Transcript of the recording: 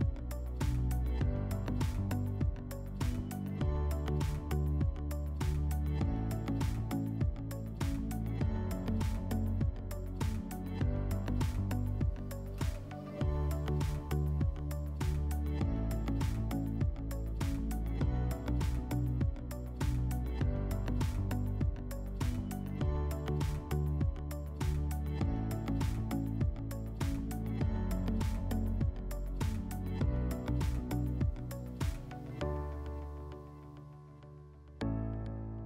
(no speech)